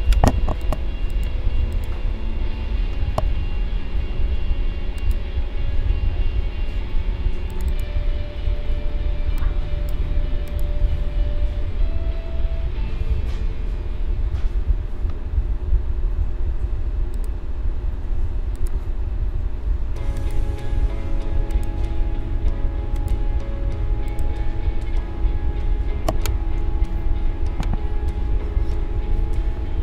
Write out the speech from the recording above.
(no speech)